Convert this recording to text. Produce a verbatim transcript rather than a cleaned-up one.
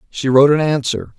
She wrote an answer.